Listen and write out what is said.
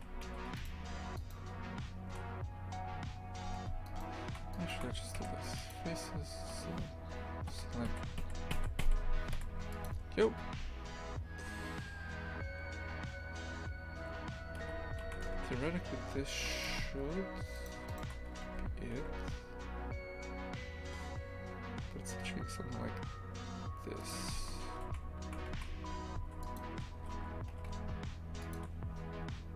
Actually, let's just do this. Faces, select. Yo. Theoretically, this should be it. But it's actually something like this.